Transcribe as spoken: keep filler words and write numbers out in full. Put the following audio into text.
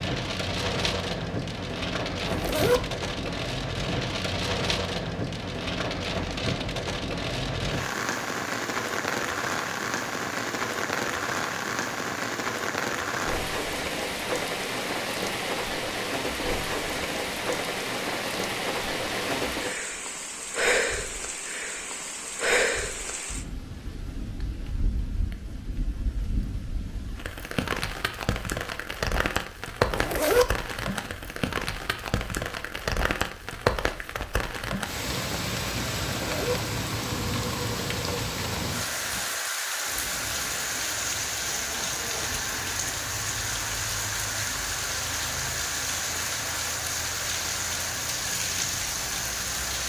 (no speech)